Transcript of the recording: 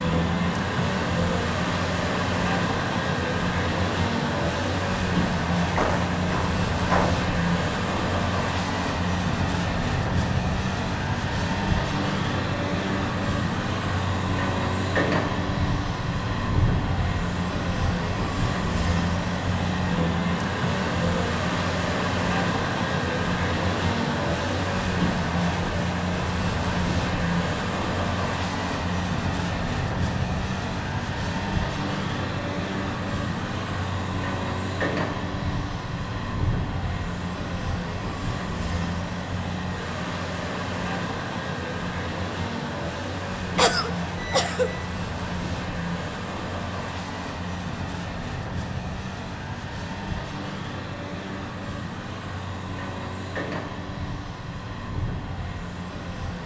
(no speech)